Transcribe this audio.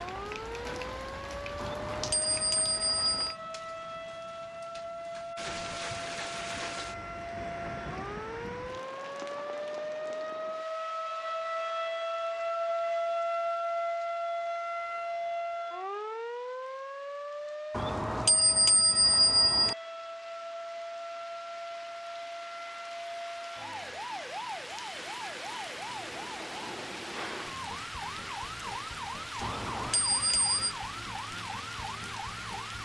(no speech)